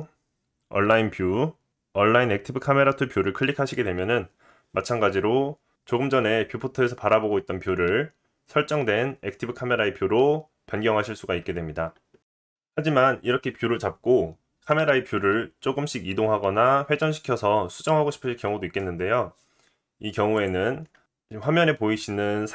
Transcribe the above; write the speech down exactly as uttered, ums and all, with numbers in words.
얼라인 뷰, 얼라인 액티브 카메라 투 뷰를 클릭하시게 되면은 마찬가지로 조금 전에 뷰포터에서 바라보고 있던 뷰를 설정된 액티브 카메라의 뷰로 변경하실 수가 있게 됩니다. 하지만 이렇게 뷰를 잡고 카메라의 뷰를 조금씩 이동하거나 회전시켜서 수정하고 싶으실 경우도 있겠는데요. 이 경우에는 화면에 보이시는